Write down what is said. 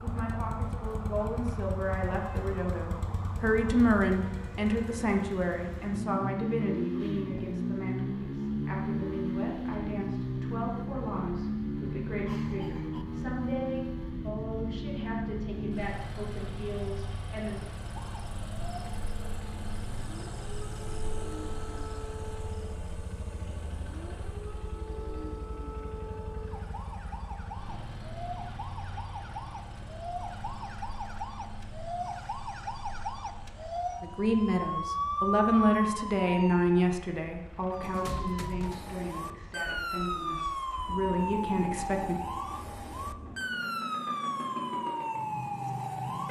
With my pockets full of gold and silver, I left the Redondo, hurried to Murrin, entered the sanctuary, and saw my divinity leaning against the mantelpiece. After the minuet, I danced 12 furlongs with the great figure. Someday, she'd have to take you back to open fields and Green Meadows, 11 letters today and 9 yesterday, all couched in the same strain of ecstatic thankfulness. Really, you can't expect me